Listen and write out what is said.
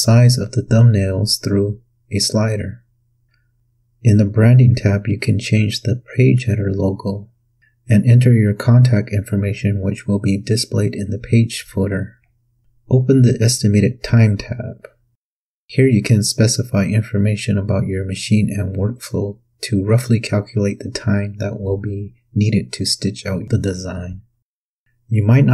size of the thumbnails through a slider. In the Branding tab, you can change the page header logo and enter your contact information, which will be displayed in the page footer. Open the Estimated Time tab. Here you can specify information about your machine and workflow to roughly calculate the time that will be needed to stitch out the design. You might not